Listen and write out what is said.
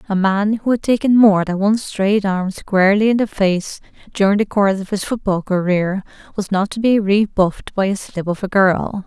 a man who had taken more than one straight arm squarely in the face during the course of his football career was not to be rebuffed by a slip of a girl.